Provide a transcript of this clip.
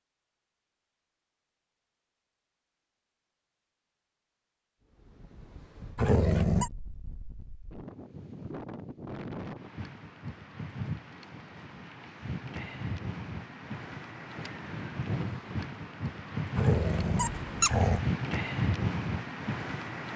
(no speech)